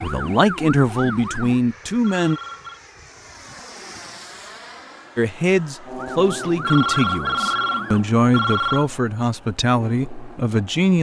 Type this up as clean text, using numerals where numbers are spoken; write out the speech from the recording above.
with a like interval between two men, their heads closely contiguous. Enjoyed the proffered hospitality of a genial